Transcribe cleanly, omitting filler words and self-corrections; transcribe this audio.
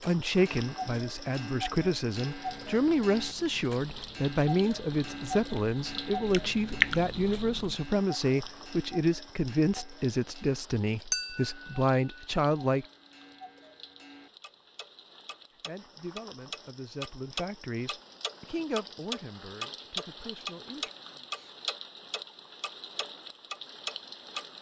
Unshaken by this adverse criticism, Germany rests assured that by means of its Zeppelins it will achieve that universal supremacy which it is convinced is its destiny. This blind, childlike and development of the Zeppelin factories, the King of Württemberg took a personal interest